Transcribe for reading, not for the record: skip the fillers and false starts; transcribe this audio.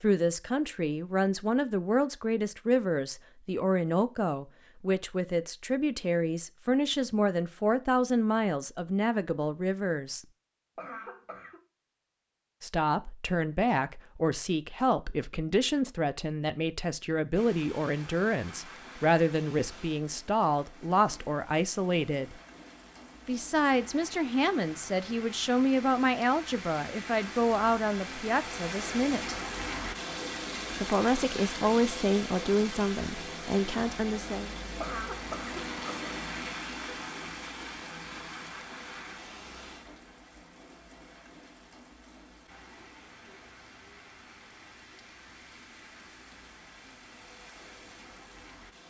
Through this country runs one of the world's greatest rivers, the Orinoco, which with its tributaries furnishes more than 4,000 miles of navigable rivers. Stop, turn back, or seek help if conditions threaten that may test your ability or endurance, rather than risk being stalled, lost, or isolated. Besides, Mr. Hammond said he would show me about my algebra if I'd go out on the piazza this minute. The thoracic is always saying or doing something, and can't understand.